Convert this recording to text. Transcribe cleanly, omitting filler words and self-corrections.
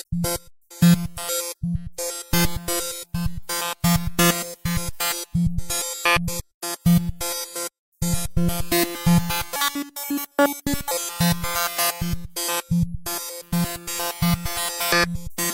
(no speech)